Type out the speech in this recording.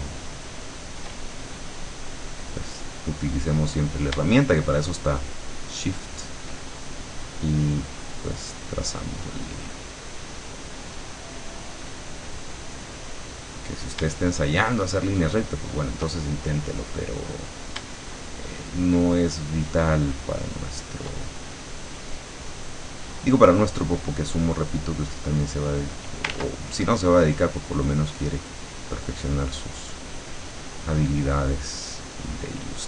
pues, utilicemos siempre la herramienta, que para eso está Shift, y pues trazamos la línea. Que si usted está ensayando hacer líneas rectas, pues bueno, entonces inténtelo, pero no es vital para nuestro porque asumo, repito, que usted también se va a dedicar, o si no se va a dedicar, pues por lo menos quiere perfeccionar sus habilidades de Illustrator.